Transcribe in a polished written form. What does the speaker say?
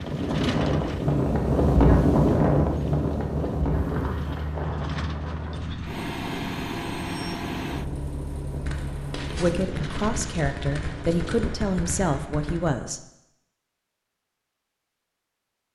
Wicked and cross character that he couldn't tell himself what he was.